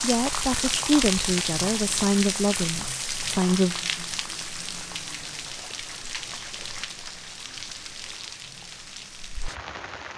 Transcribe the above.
Yet that which drew them to each other was signs of loveliness, signs of...